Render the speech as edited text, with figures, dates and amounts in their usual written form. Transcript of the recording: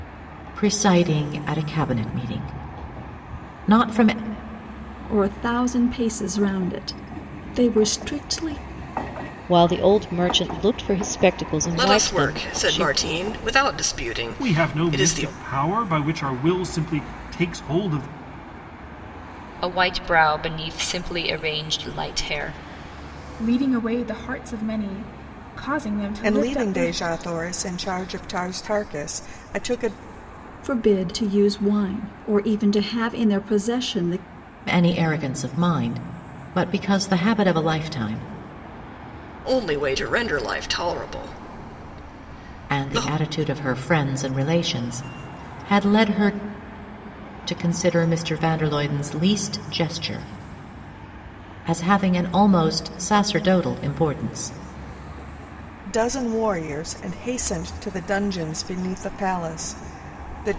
Presiding at a cabinet meeting. Not from... or 1,000 paces round it. They were strictly... While the old merchant looked for his spectacles and wiped them... Let us work, said Martine, without disputing. We have no mystic power by which our will simply takes hold of... A white brow beneath simply arranged light hair. Leading away the hearts of many, causing them to... And leaving Dejah Thoris in charge of Tars Tarkas, I took a... Forbid to use wine, or even to have in their possession the... Any arrogance of mind, but because the habit of a lifetime... Only way to render life tolerable. And the attitude of her friends and relations had led her to consider Mr. van der Luyden's least gesture as having an almost sacerdotal importance. Dozen warriors had hastened to the dungeons beneath the palace. The